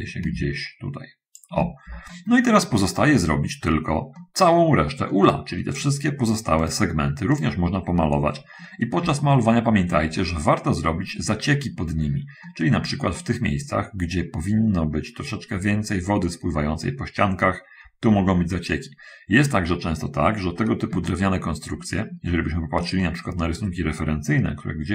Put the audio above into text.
się gdzieś tutaj. O. No i teraz pozostaje zrobić tylko całą resztę ula, czyli te wszystkie pozostałe segmenty również można pomalować. I podczas malowania pamiętajcie, że warto zrobić zacieki pod nimi, czyli na przykład w tych miejscach, gdzie powinno być troszeczkę więcej wody spływającej po ściankach, tu mogą być zacieki. Jest także często tak, że tego typu drewniane konstrukcje, jeżeli byśmy popatrzyli na przykład na rysunki referencyjne, które gdzieś